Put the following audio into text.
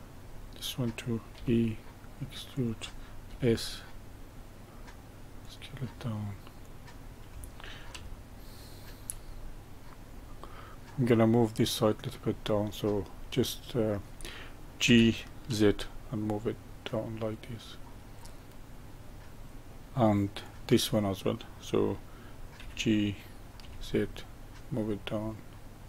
Just want to extrude S scale it down. I'm gonna move this side a little bit down, so just G, Z and move it down like this. And this one as well, so G, Z, move it down